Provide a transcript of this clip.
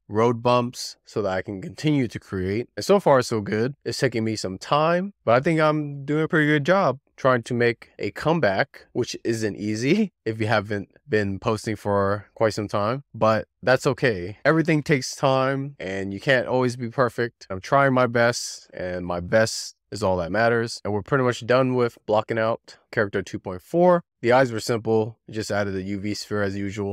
road bumps so that I can continue to create. And so far, so good. It's taking me some time, but I think I'm doing a pretty good job trying to make a comeback, which isn't easy if you haven't been posting for quite some time, but that's okay. Everything takes time and you can't always be perfect. I'm trying my best, and my best is all that matters. And we're pretty much done with blocking out character 2.4. The eyes were simple. Just added a UV sphere as usual.